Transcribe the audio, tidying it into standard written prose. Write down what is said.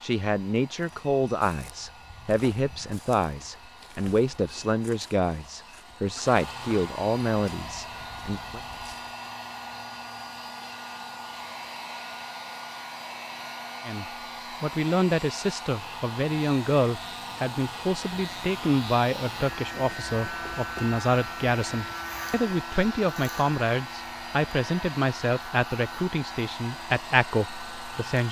She had nature-cold eyes, heavy hips and thighs, and waist of slenderest guise. Her sight healed all maladies, and what we learned that his sister, a very young girl, had been forcibly taken by a Turkish officer of the Nazaret garrison. Together with 20 of my comrades, I presented myself at the recruiting station at Akko, the St.